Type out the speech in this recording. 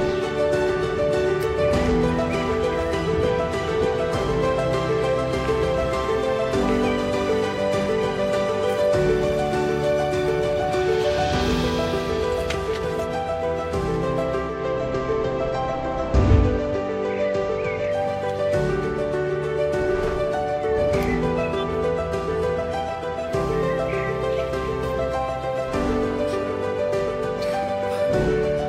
(no speech)